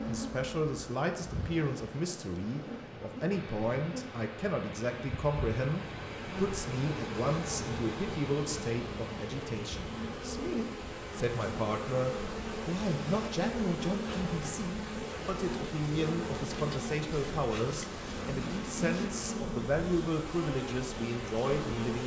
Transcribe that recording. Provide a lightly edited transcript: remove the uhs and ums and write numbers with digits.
In special, the slightest appearance of mystery, of any point I cannot exactly comprehend, puts me at once into a pitiable state of agitation. "Smith," said my partner, "why, not General John P.B.C., wanted opinion of his conversational powers and a deep sense of the valuable privileges we enjoy in living